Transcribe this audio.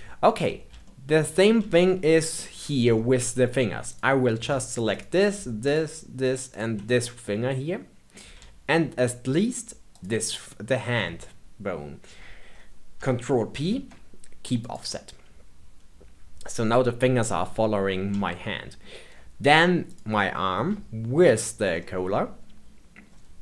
Okay, the same thing is here with the fingers. I will just select this, and this finger here, and at least the hand bone. Control P, keep offset. So now the fingers are following my hand. Then my arm with the collar.